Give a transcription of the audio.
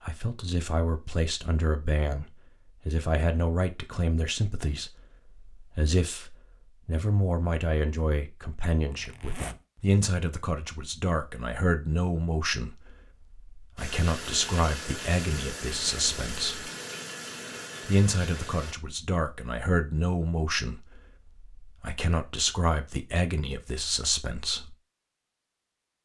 I felt as if I were placed under a ban, as if I had no right to claim their sympathies, as if never more might I enjoy companionship with them. The inside of the cottage was dark, and I heard no motion. I cannot describe the agony of this suspense. The inside of the cottage was dark, and I heard no motion. I cannot describe the agony of this suspense.